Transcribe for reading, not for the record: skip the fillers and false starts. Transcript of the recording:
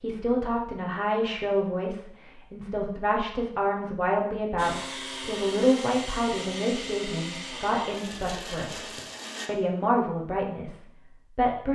He still talked in a high, shrill voice, and still thrashed his arms wildly about, till the little white powder the nurse gave him got in his breast work, already a marvel of brightness. But